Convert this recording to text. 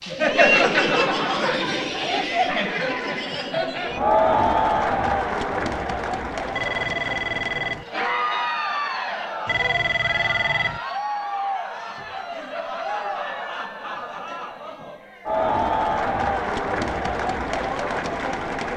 (no speech)